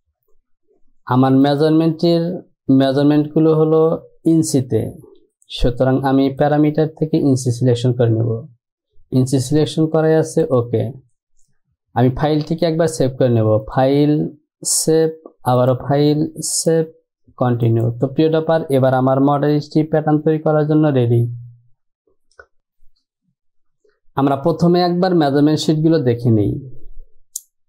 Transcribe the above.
আমার মেজারমেন্টগুলো হলো ইঞ্চিতে, সুতরাং আমি প্যারামিটার থেকে ইঞ্চি সিলেকশন করে নেব। ইঞ্চি সিলেকশন করাই আছে, ওকে। আমি ফাইলটিকে একবার সেভ করে নেব, ফাইল সেভ, আবারও ফাইল সেভ, কন্টিনিউ। তো প্রিয় ডপার, এবার আমার মডেল স্ট্রিপ প্যাটার্ন তৈরি করার জন্য রেডি। আমরা প্রথমে একবার মেজারমেন্ট শিটগুলো দেখে নিই।